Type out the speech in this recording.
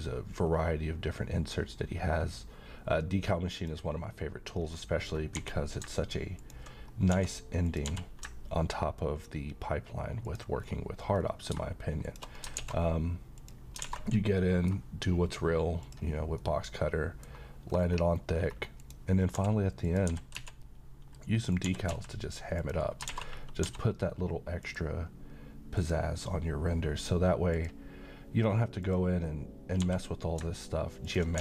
There's a variety of different inserts that he has. Decal Machine is one of my favorite tools, especially because it's such a nice ending on top of the pipeline with working with hard ops, in my opinion. You get in, do what's real, you know, with box cutter, land it on thick, and then finally at the end, use some decals to just ham it up. Just put that little extra pizzazz on your render, so that way you don't have to go in and mess with all this stuff